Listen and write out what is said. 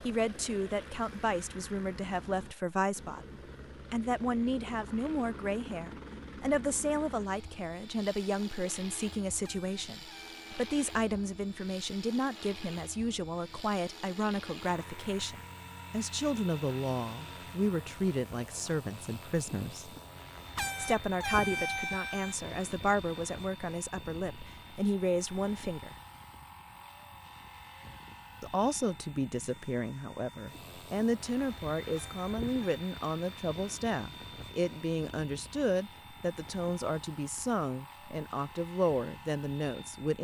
He read, too, that Count Beist was rumored to have left for Wiesbaden, and that one need have no more gray hair, and of the sale of a light carriage and of a young person seeking a situation. But these items of information did not give him, as usual, a quiet, ironical gratification. As children of the law, we were treated like servants and prisoners. Stepan Arkadyevitch could not answer, as the barber was at work on his upper lip, and he raised one finger. Also to be disappearing, however, and the tenor part is commonly written on the treble staff, it being understood that the tones are to be sung an octave lower than the notes would